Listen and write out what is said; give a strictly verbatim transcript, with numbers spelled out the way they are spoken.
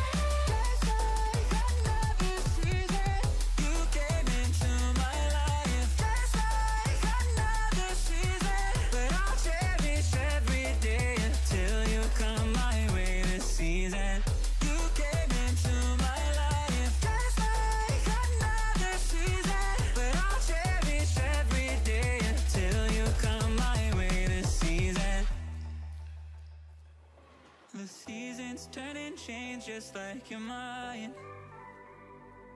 The seasons turn and change just like your mind.